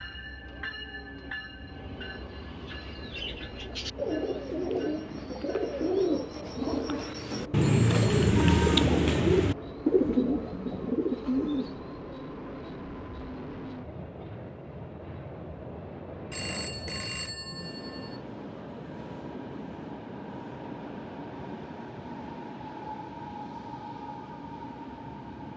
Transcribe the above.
(no speech)